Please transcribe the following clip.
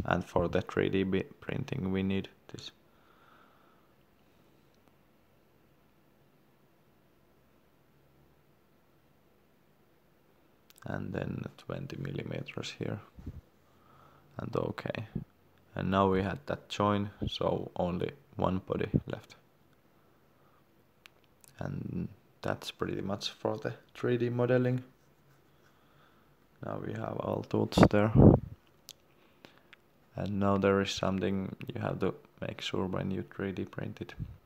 And for the 3D printing we need this. And then 20 millimeters here. And okay. And now we had that join, so only one body left. And that's pretty much for the 3D modeling. Now we have all tools there. And now there is something you have to make sure when you 3D print it.